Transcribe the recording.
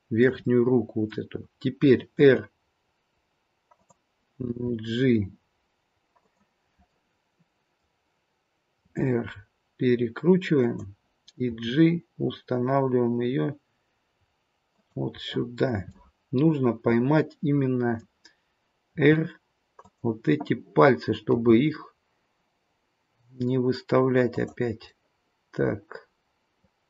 верхнюю руку вот эту. Теперь R, G, R перекручиваем и G устанавливаем ее вот сюда. Нужно поймать именно R, вот эти пальцы, чтобы их не выставлять опять. Так.